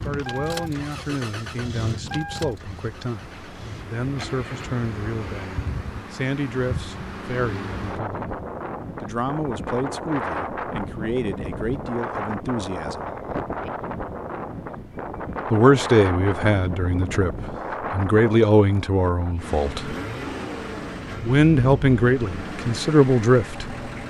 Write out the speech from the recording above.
Started well in the afternoon and came down a steep slope in quick time. Then the surface turned real bad. Sandy drifts, very heavy. The drama was played smoothly and created a great deal of enthusiasm. The worst day we have had during the trip, and greatly owing to our own fault. Wind helping greatly, considerable drift.